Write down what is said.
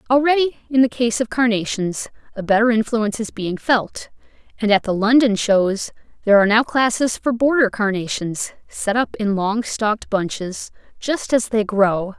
Already, in the case of carnations, a better influence is being felt, and at the London shows, there are now classes for border carnations, set up in long-stalked bunches, just as they grow,